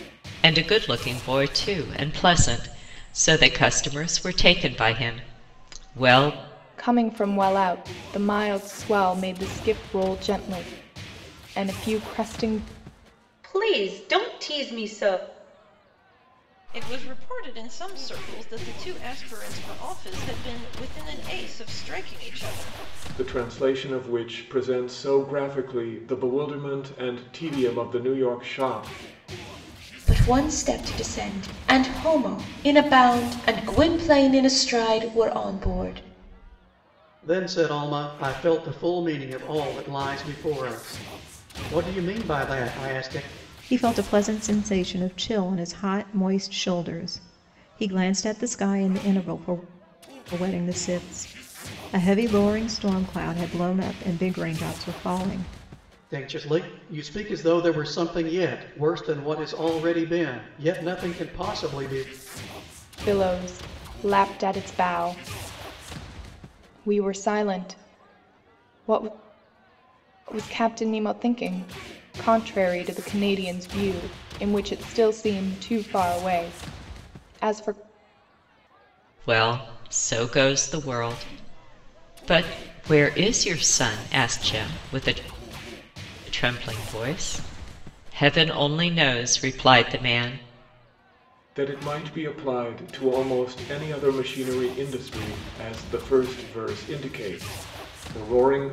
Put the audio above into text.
and a good-looking boy too, and pleasant, so that customers were taken by him. Well, coming from well out, the mild swell made the skiff roll gently, and a few cresting... Please, don't tease me so. It was reported in some circles that the two aspirants for office had been within an ace of striking each other. The translation of which presents so graphically the bewilderment and tedium of the New York shop. But one step to descend, and Homo in a bound, and Gwynplaine in a stride were on board. Then, said Alma, I felt the full meaning of all that lies before us. What do you mean by that? I asked him. He felt a pleasant sensation of chill on his hot, moist shoulders. He glanced at the sky in the interval for wetting the sifts. A heavy, lowering storm cloud had blown up, and big raindrops were falling. Anxiously, you speak as though there were something yet, worse than what has already been, yet nothing can possibly be. Billows lapped at its bow. We were silent. What was Captain Nemo thinking? Contrary to the Canadian's view, in which it still seemed too far away. As for... Well, so goes the world. But where is your son? Asked Jem, with a trembling voice. Heaven only knows, replied the man. That it might be applied to almost any other machinery industry, as the first verse indicates. The roaring